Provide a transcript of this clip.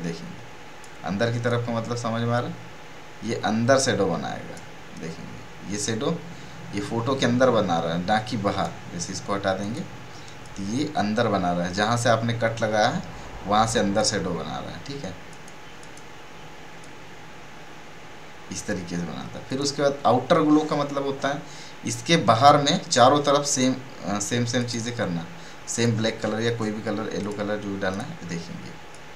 देखिए अंदर की तरफ का मतलब समझ में आ रहा है, ये अंदर शेडो बनाएगा। देखेंगे ये शेडो ये फ़ोटो के अंदर बना रहा है, ना कि बाहर। जैसे इसको हटा देंगे तो ये अंदर बना रहा है, जहाँ से आपने कट लगाया है वहाँ से अंदर शेडो बना रहा है। ठीक है, इस तरीके से बनाता है। फिर उसके बाद आउटर ग्लो का मतलब होता है इसके बाहर में चारों तरफ सेम चीज़ें करना, सेम ब्लैक कलर या कोई भी कलर, येलो कलर जो भी डालना है। देखेंगे